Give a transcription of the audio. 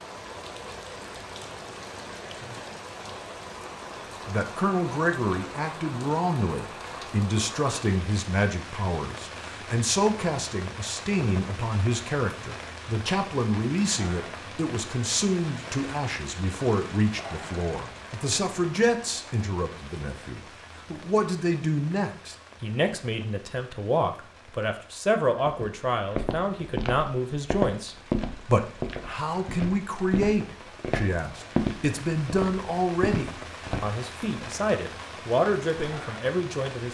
That Colonel Gregory acted wrongly in distrusting his magic powers, and so casting a stain upon his character, the chaplain releasing it, it was consumed to ashes before it reached the floor. The suffragettes, interrupted the nephew. What did they do next? He next made an attempt to walk, but after several awkward trials, found he could not move his joints. But how can we create? She asked. It's been done already. On his feet beside it, water dripping from every joint of his